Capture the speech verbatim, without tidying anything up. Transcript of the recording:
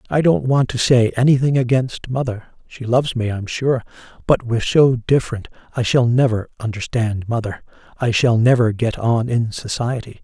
I don't want to say anything against Mother. She loves me, I'm sure, but we're so different. I shall never understand Mother. I shall never get on in society.